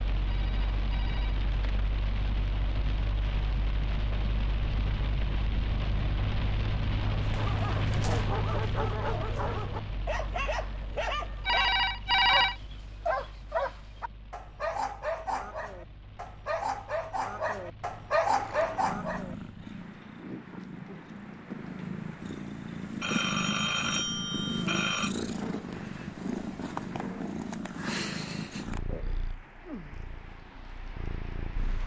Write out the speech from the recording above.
(no speech)